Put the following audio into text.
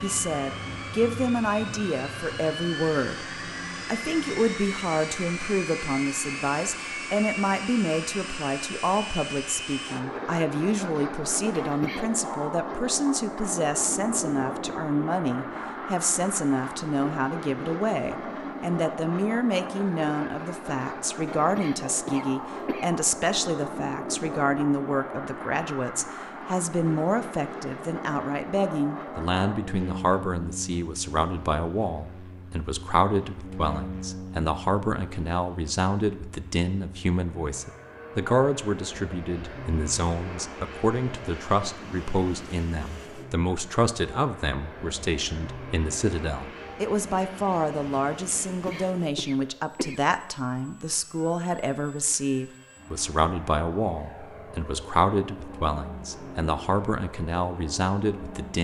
He said, "Give them an idea for every word." I think it would be hard to improve upon this advice, and it might be made to apply to all public speaking. I have usually proceeded on the principle that persons who possess sense enough to earn money have sense enough to know how to give it away, and that the mere making known of the facts regarding Tuskegee, and especially the facts regarding the work of the graduates, has been more effective than outright begging. The land between the harbor and the sea was surrounded by a wall, and was crowded with dwellings, and the harbor and canal resounded with the din of human voices. The guards were distributed in the zones according to the trust reposed in them. The most trusted of them were stationed in the citadel. It was by far the largest single donation which up to that time the school had ever received. It was surrounded by a wall, and was crowded with dwellings, and the harbor and canal resounded with the din